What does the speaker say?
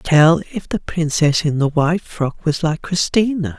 Tell if the princess in the white frock was like Christina.